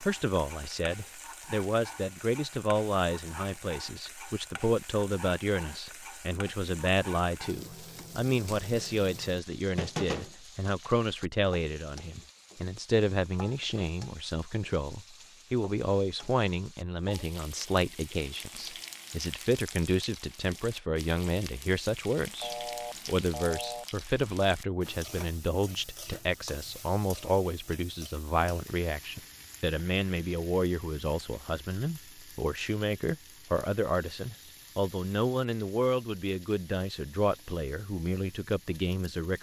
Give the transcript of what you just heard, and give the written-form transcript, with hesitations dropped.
First of all, I said, there was that greatest of all lies in high places, which the poet told about Uranus, and which was a bad lie too. I mean what Hesiod says that Uranus did, and how Cronus retaliated on him. And instead of having any shame or self-control, he will be always whining and lamenting on slight occasions. Is it fit or conducive to temperance for a young man to hear such words? Or the verse, for fit of laughter which has been indulged to excess almost always produces a violent reaction. That a man may be a warrior who is also a husbandman, or shoemaker, or other artisan, although no one in the world would be a good dice or draught player who merely took up the game as a